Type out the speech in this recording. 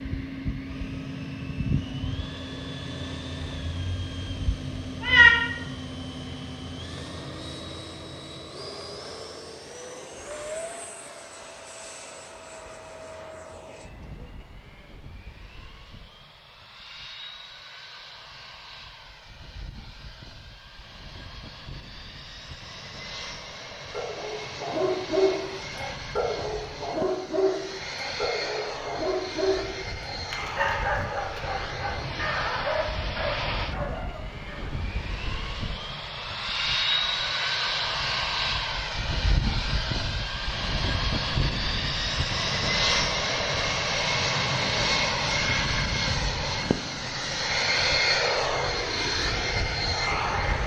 (no speech)